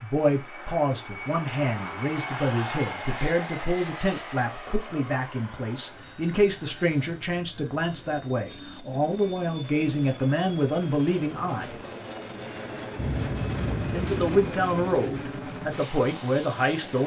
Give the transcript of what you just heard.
The boy paused with one hand raised above his head, prepared to pull the tent flap quickly back in place in case the stranger chanced to glance that way, all the while gazing at the man with unbelieving eyes. Into the Wigtown Road, at the point where the high stone